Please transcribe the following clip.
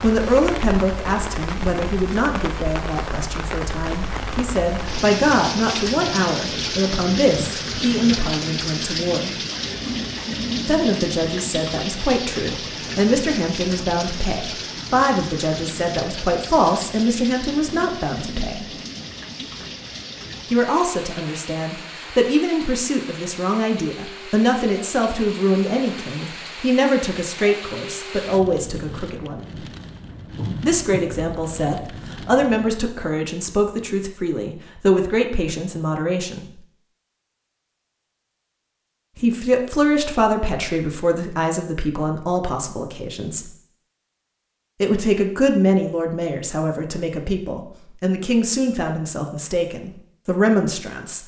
When the Earl of Pembroke asked him whether he would not give way on that question for a time, he said, "By God, not for 1 hour," and upon this he and the Parliament went to war. 7 of the judges said that was quite true, and Mr. Hampden was bound to pay. 5 of the judges said that was quite false, and Mr. Hampden was not bound to pay. You are also to understand that even in pursuit of this wrong idea, enough in itself to have ruined any king, he never took a straight course, but always took a crooked one. This great example set, other members took courage and spoke the truth freely, though with great patience and moderation. He flourished Father Petre before the eyes of the people on all possible occasions. It would take a good many Lord Mayors, however, to make a people, and the king soon found himself mistaken. The Remonstrants,